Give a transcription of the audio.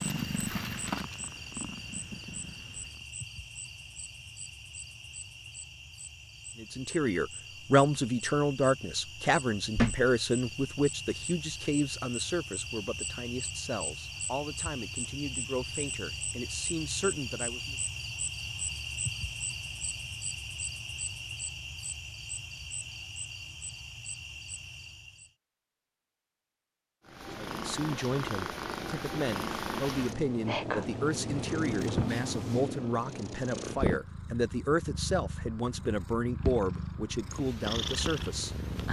Its interior, realms of eternal darkness, caverns in comparison with which the hugest caves on the surface were but the tiniest cells. All the time it continued to grow fainter, and it seemed certain that I was... soon joined him. Scientific men held the opinion that the Earth's interior is a mass of molten rock and pent-up fire, and that the Earth itself had once been a burning orb which had cooled down at the surface.